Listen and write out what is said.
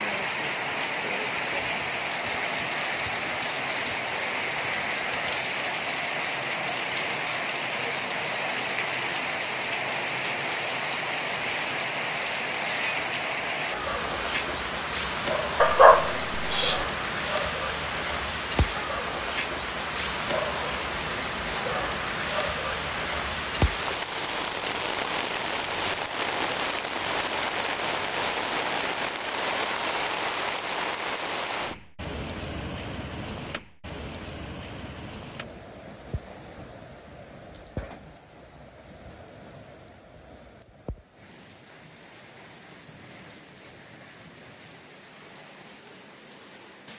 (no speech)